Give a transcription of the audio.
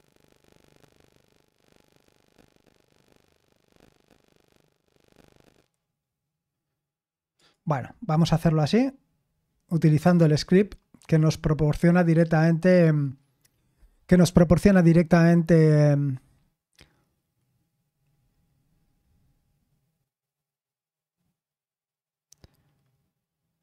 Bueno, vamos a hacerlo así, utilizando el script que nos proporciona directamente